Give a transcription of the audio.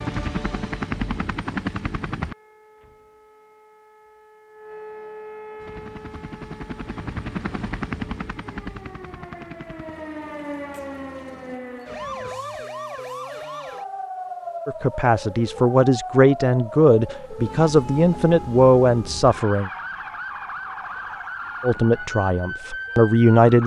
Capacities for what is great and good because of the infinite woe and suffering. Ultimate triumph. A reunited